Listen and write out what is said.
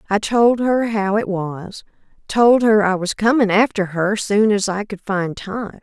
I told her how it was, told her I was coming after her soon as I could find time.